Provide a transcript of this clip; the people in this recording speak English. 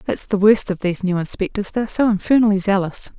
That's the worst of these new inspectors, they're so infernally zealous.